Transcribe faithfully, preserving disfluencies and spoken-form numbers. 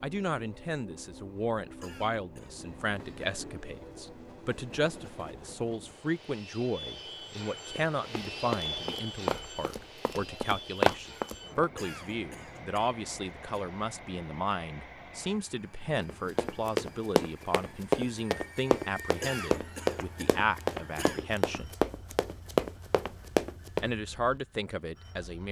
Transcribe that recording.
I do not intend this as a warrant for wildness and frantic escapades, but to justify the soul's frequent joy in what cannot be defined to the intellect part or to calculation. Berkeley's view, that obviously the color must be in the mind, seems to depend for its plausibility upon confusing the thing apprehended with the act of apprehension. And it is hard to think of it as a